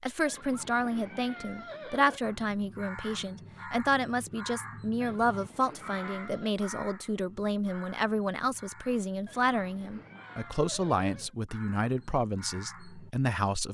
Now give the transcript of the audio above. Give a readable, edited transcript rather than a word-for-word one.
At first, Prince Darling had thanked him, but after a time he grew impatient and thought it must be just mere love of fault-finding that made his old tutor blame him when everyone else was praising and flattering him. A close alliance with the United Provinces and the House of